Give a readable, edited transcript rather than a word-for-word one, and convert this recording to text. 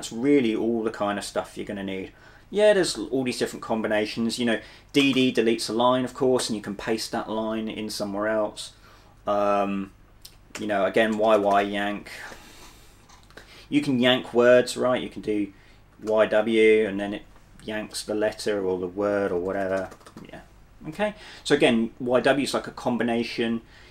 That's really all the kind of stuff you're going to need. Yeah, there's all these different combinations. You know, DD deletes a line, of course, and you can paste that line in somewhere else. You know, again, YY yank. You can yank words, right? You can do YW and then it yanks the letter or the word or whatever. Yeah. Okay. So again, YW is like a combination.